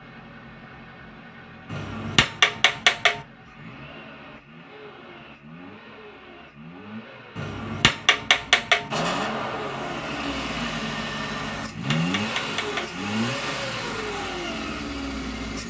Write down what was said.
(no speech)